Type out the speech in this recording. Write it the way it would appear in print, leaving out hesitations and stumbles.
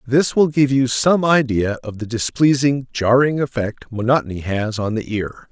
This will give you some idea of the displeasing, jarring effect monotony has on the ear.